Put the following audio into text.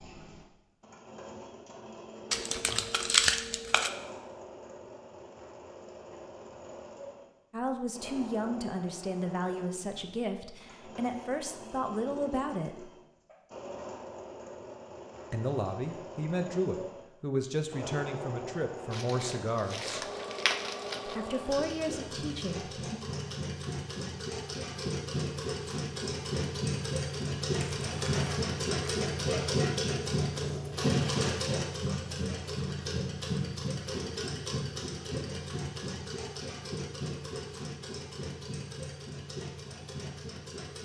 Harold was too young to understand the value of such a gift, and at first thought little about it. In the lobby, he met Druid, who was just returning from a trip for more cigars. After 4 years of teaching,